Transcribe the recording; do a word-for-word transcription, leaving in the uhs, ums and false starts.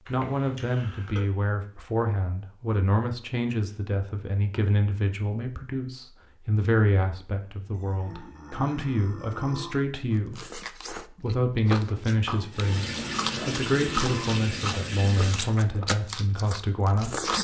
not one of them could be aware of beforehand what enormous changes the death of any given individual may produce in the very aspect of the world. Come to you, I've come straight to you, without being able to finish his phrase. But the great pitifulness of that lonely and tormented death in Costaguana